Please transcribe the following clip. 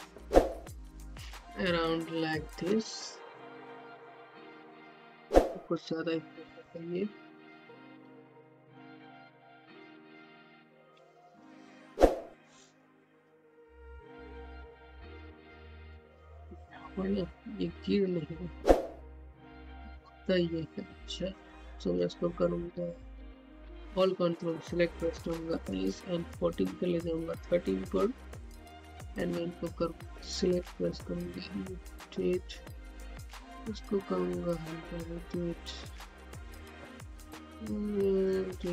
around like this. कुछ ज़्यादा चाहिए। ये गिर नहीं तो ये है। अच्छा तो मैं इसको करूँगा ऑल कंट्रोल सेलेक्ट प्रेस करूँगा एज एंड 14 पे ले जाऊँगा 13 पर एंड मैं इनको करूँगा सेलेक्ट प्रेस करूँगा रोटेट, इसको करूँगा रोटेट